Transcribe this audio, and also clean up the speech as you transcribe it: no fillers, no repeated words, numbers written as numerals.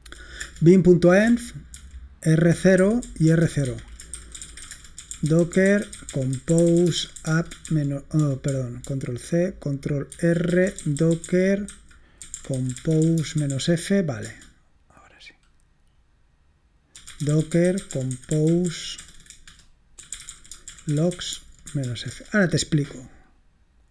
bin.env R0 y R0. Docker compose app control C, control R, docker compose -f, vale, ahora sí. Docker compose logs -f. Ahora te explico.